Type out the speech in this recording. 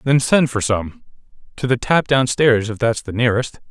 then send for some. To the tap downstairs if that's the nearest.